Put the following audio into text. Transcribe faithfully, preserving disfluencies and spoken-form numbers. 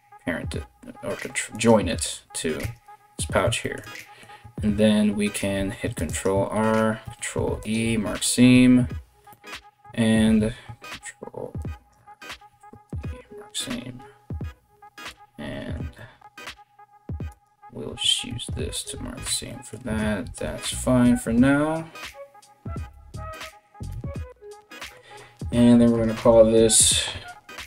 parent it, or to join it to this pouch here. And then we can hit Control R, Control E, mark seam, and Control E, mark seam. And we'll just use this to mark the seam for that. That's fine for now. And then we're going to call this